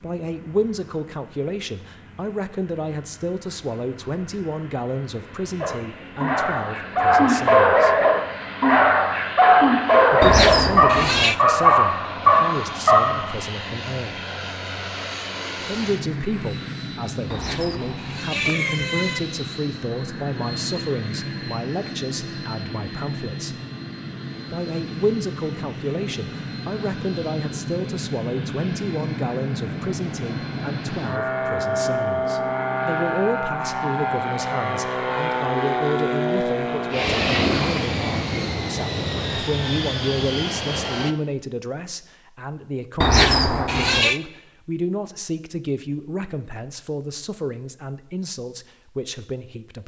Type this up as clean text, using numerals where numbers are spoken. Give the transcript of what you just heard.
By a whimsical calculation, I reckoned that I had still to swallow 21 gallons of prison tea and 12 prison cells. The business tendered me half a sovereign, the highest sum a prisoner can earn. Hundreds of people, as they have told me, have been converted to free thought by my sufferings, my lectures, and my pamphlets. By a whimsical calculation, I reckoned that I had still to swallow 21 gallons of prison tea and 12 prison cells. They will all pass through the governor's hands, and I will order in nothing but what I commanded. Example, offering you on your release this illuminated address and the accompanying Catholic gold, we do not seek to give you recompense for the sufferings and insults which have been heaped upon